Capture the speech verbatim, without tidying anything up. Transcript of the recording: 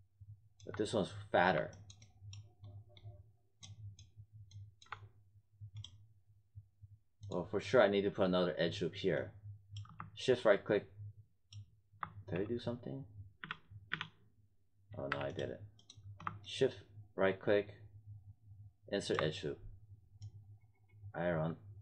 But this one's fatter. Well, for sure I need to put another edge loop here. Shift right click. Did I do something? Oh no, I didn't. Shift right click. Insert edge loop. Iron.